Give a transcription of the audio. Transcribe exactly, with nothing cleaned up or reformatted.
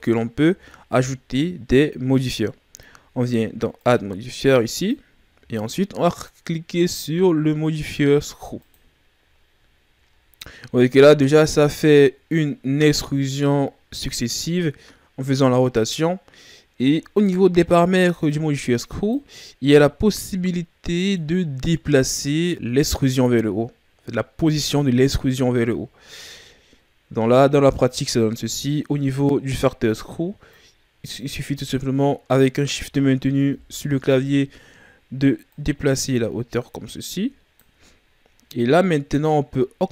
que l'on peut ajouter des modifieurs. On vient dans Add modifier ici. Et ensuite, on va cliquer sur le modifieur Screw. Vous voyez que là, déjà, ça fait une extrusion successive en faisant la rotation. Et au niveau des paramètres du modifieur Screw, il y a la possibilité de déplacer l'extrusion vers le haut. La position de l'extrusion vers le haut. Donc là, dans la pratique, ça donne ceci. Au niveau du facteur Screw, il suffit tout simplement, avec un shift maintenu sur le clavier, de déplacer la hauteur comme ceci. Et là, maintenant, on peut